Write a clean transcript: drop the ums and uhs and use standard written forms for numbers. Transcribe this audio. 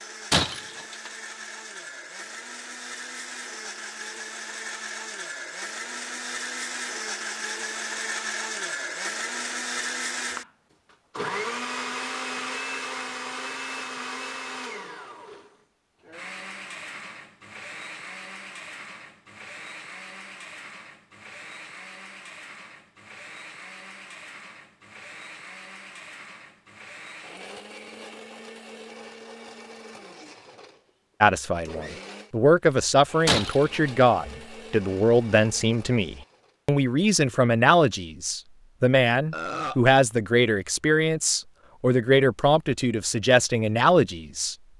Satisfied one. The work of a suffering and tortured God did the world then seem to me. When we reason from analogies, the man who has the greater experience or the greater promptitude of suggesting analogies